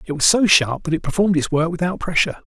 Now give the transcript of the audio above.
It was so sharp that it performed its work without pressure.